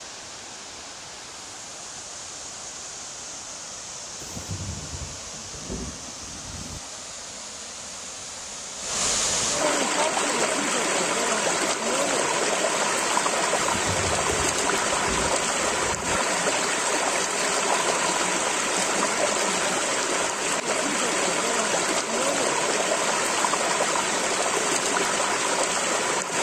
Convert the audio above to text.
(no speech)